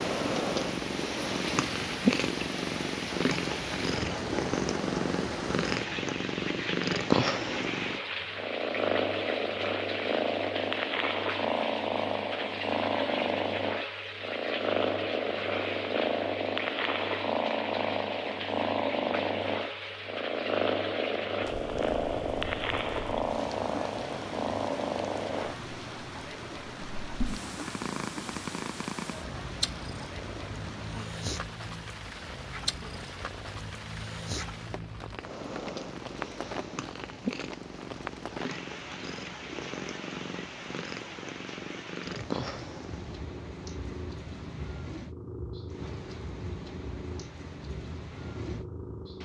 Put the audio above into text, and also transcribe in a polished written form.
(no speech)